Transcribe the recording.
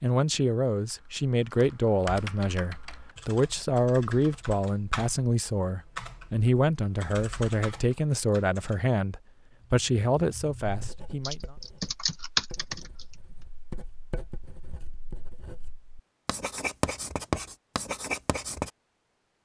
And when she arose, she made great dole out of measure. The which sorrow grieved Balin passingly sore, and he went unto her for to have taken the sword out of her hand, but she held it so fast he might not.